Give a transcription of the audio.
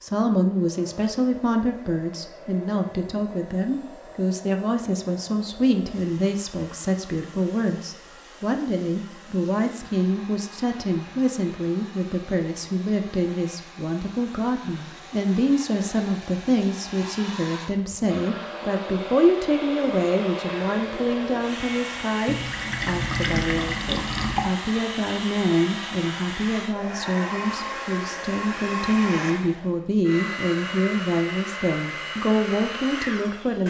Solomon was especially fond of birds and loved to talk with them, because their voices were so sweet and they spoke such beautiful words. One day the wise king was chatting pleasantly with the birds who lived in his wonderful garden, and these are some of the things which he heard them say: "But before you take me away, would you mind pulling down from your sky?" asked the bunny uncle. "Happy are thy men, and happy are thy servants, who stand continually before thee and hear thy wisdom. Go walking to look for the